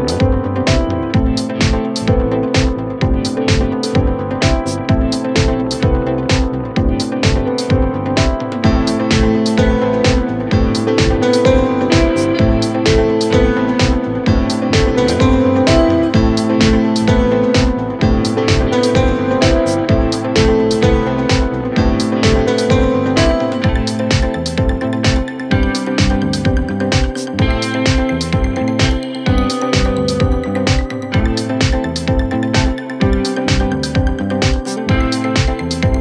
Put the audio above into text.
(no speech)